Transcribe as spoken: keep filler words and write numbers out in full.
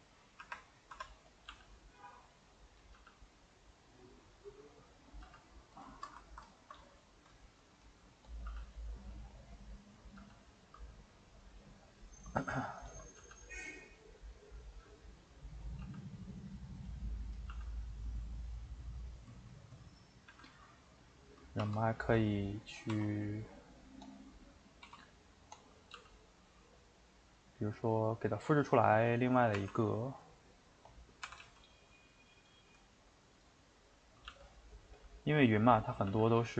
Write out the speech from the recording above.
我们还可以去，比如说给它复制出来另外的一个因为云嘛，它很多都是